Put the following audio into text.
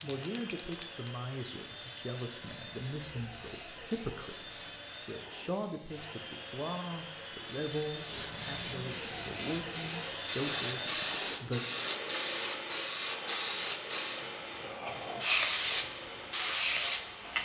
Moliere depicts the miser, the jealous man, the misanthrope, the hypocrite, whereas Shaw depicts the bourgeois, the rebel, the capitalist, the workman, the joker, the